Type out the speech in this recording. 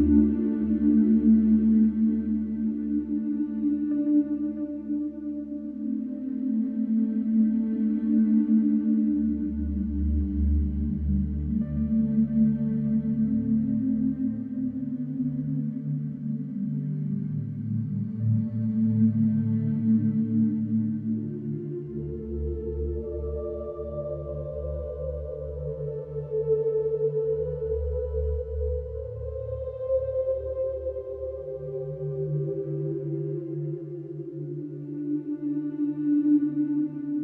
(no speech)